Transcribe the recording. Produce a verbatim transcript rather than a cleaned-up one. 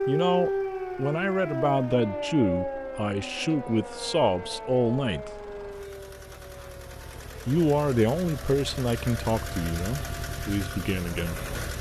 You know, when I read about that Jew, I shook with sobs all night. You are the only person I can talk to, you know? Please begin again.